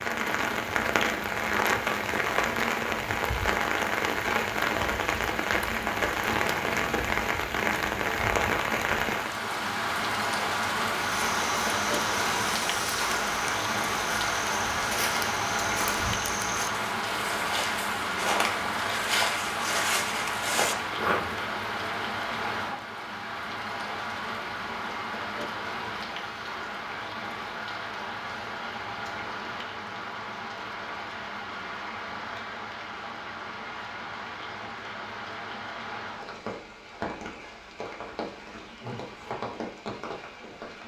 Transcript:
(no speech)